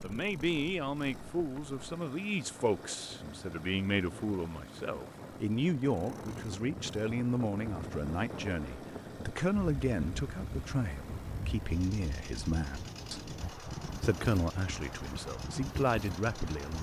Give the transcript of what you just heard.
But maybe I'll make fools of some of these folks, instead of being made a fool of myself. In New York, which was reached early in the morning after a night journey, the Colonel again took up the trail, keeping near his man. Said Colonel Ashley to himself as he glided rapidly along